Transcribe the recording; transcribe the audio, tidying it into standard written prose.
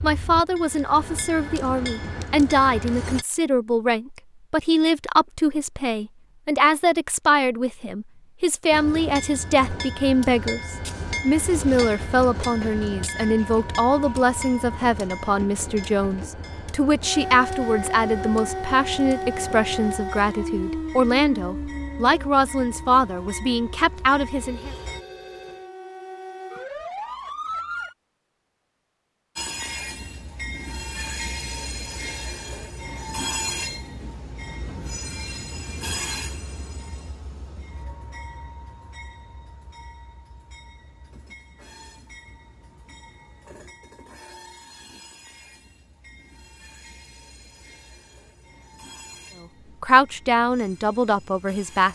My father was an officer of the army and died in a considerable rank, but he lived up to his pay, and as that expired with him, his family at his death became beggars. Mrs. Miller fell upon her knees and invoked all the blessings of heaven upon Mr. Jones, to which she afterwards added the most passionate expressions of gratitude. Orlando, like Rosalind's father, was being kept out of his inheritance. Crouched down and doubled up over his basket.